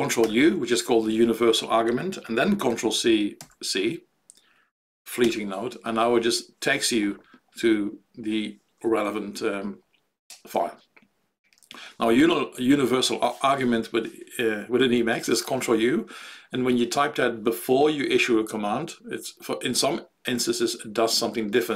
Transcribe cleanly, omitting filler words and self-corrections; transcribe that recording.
Control-U, which is called the universal argument, and then Control-C, fleeting node, and now it just takes you to the relevant file. Now, a universal argument within Emacs is Control-U, and when you type that before you issue a command, in some instances it does something different